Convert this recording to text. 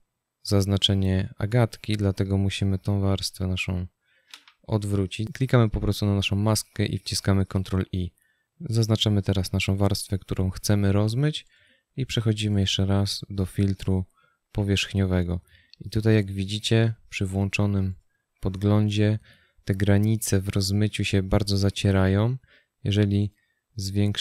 zaznaczenie Agatki, dlatego musimy tą warstwę naszą odwrócić. Klikamy po prostu na naszą maskę i wciskamy Ctrl-I. Zaznaczamy teraz naszą warstwę, którą chcemy rozmyć i przechodzimy jeszcze raz do filtru powierzchniowego. I tutaj, jak widzicie, przy włączonym podglądzie te granice w rozmyciu się bardzo zacierają. Jeżeli zwiększymy